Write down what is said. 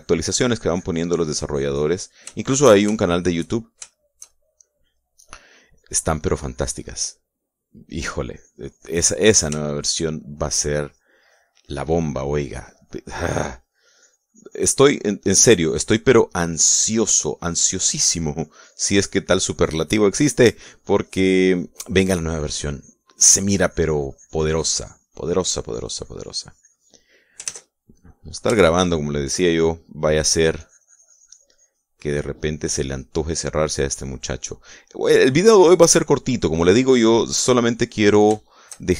actualizaciones que van poniendo los desarrolladores. Incluso hay un canal de YouTube. Están pero fantásticas. Híjole, esa nueva versión va a ser la bomba, oiga. Estoy, en serio, estoy pero ansiosísimo, si es que tal superlativo existe, porque venga la nueva versión. Se mira pero poderosa. Estar grabando, como le decía yo, vaya a ser que de repente se le antoje cerrarse a este muchacho. El video de hoy va a ser cortito, como le digo yo, solamente quiero